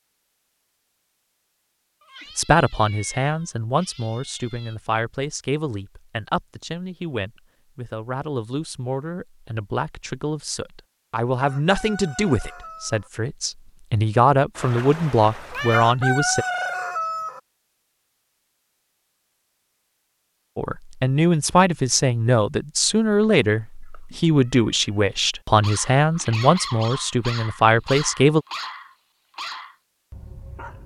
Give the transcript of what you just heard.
spat upon his hands, and once more, stooping in the fireplace, gave a leap, and up the chimney he went, with a rattle of loose mortar and a black trickle of soot. "I will have nothing to do with it," said Fritz, and he got up from the wooden block whereon he was sitting, and knew, in spite of his saying no, that sooner or later he would do as she wished. Upon his hands, and once more, stooping in the fireplace, gave a